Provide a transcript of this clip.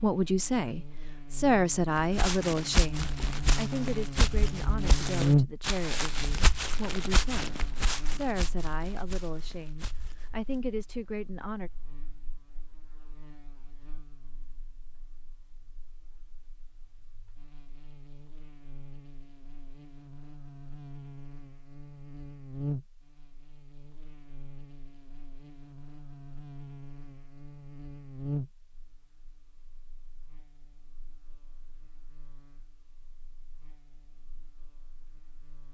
What would you say? Sir, said I, a little ashamed, I think it is too great an honour to go into the chariot with you. What would you say? Sir, said I, a little ashamed, I think it is too great an honour